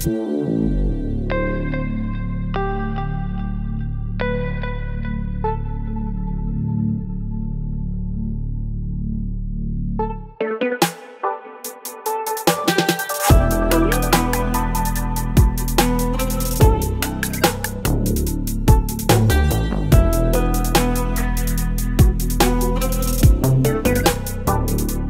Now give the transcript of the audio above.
(no speech)